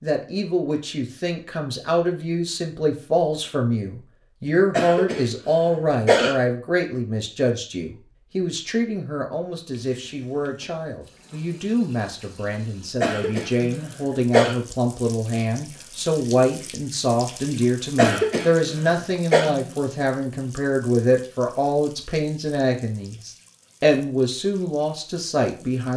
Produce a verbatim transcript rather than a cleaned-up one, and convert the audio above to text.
that evil which you think comes out of you simply falls from you. Your heart is all right, or I have greatly misjudged you." He was treating her almost as if she were a child. "You do, Master Brandon," said Lady Jane, holding out her plump little hand, so white and soft and dear to me. "There is nothing in life worth having compared with it for all its pains and agonies," and was soon lost to sight behind